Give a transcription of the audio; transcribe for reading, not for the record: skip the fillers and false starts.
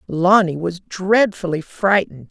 Lonnie was dreadfully frightened.